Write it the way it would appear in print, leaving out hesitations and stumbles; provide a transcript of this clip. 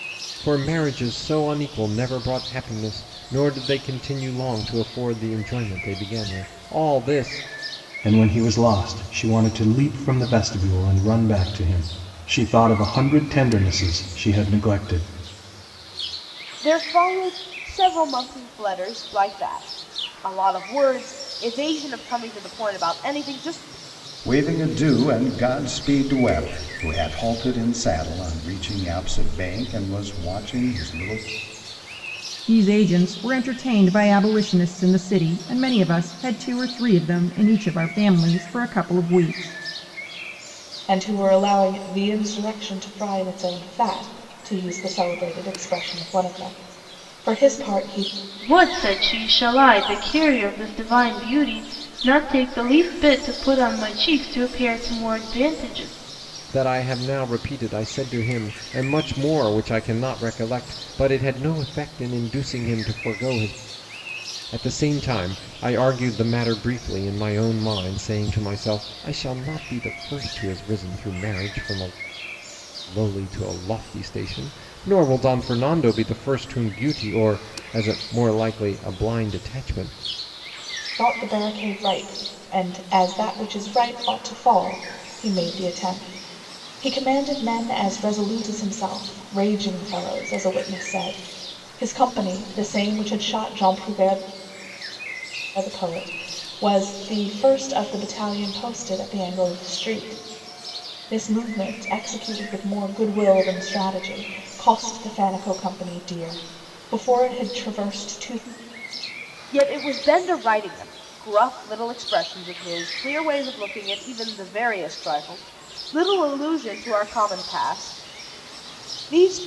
For marriages so unequal never brought happiness, nor did they continue long to afford the enjoyment they began with. All this. And when he was lost, she wanted to leap from the vestibule and run back to him. She thought of 100 tendernesses she had neglected. There followed several monthly letters like that. A lot of words, evasion of coming to the point about anything, just waving adieu and Godspeed to Webb, who had halted in saddle on reaching the opposite bank and was watching his little... These agents were entertained by abolitionists in the city, and many of us had 2 or 3 of them in each of our families for a couple of weeks. And who were allowing the insurrection to fry in its own fat, to use the celebrated expression of one of them. For his part, he... What, said she, shall I, the carrier of this divine beauty, not take the least bit to put on my cheeks to appear to more advantages? That I have now repeated I said to him, and much more which I cannot recollect, but it had no effect in inducing him to forego it. At the same time, I argued the matter briefly in my own mind, saying to myself, I shall not be the first who has risen through marriage from a lowly to a lofty station, nor will Don Fernando be the first whom beauty, or, as it more likely, a blind attachment, thought the barricade right, and as that which is right ought to fall, he made the attempt. He commanded men as resolute as himself, raging fellows, as a witness said. His company, the same which had shot Jean Prouvaire, the poet, was the first of the battalion posted at the angle of the street. This movement, executed with more goodwill than strategy, cost the Fannicot Company dear. Before it had traversed 2... Yet it was Bender writing them, gruff little expressions of his, clear ways of looking at even the veriest trifles, little allusion to our common past. These